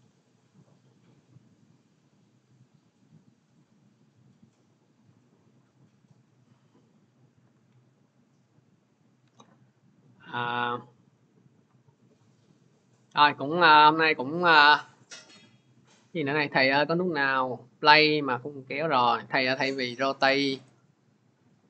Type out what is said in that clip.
Rồi cũng hôm nay cũng gì nữa này thầy ơi, có lúc nào play mà không kéo rồi thầy, thay vì rotate